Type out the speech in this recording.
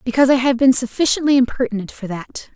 because I have been sufficiently impertinent for that.